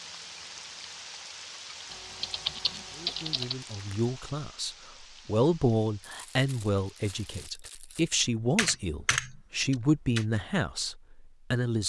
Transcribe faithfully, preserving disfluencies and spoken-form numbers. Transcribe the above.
Women of your class, well born and well educated. If she was ill, she would be in the house, and Elizabeth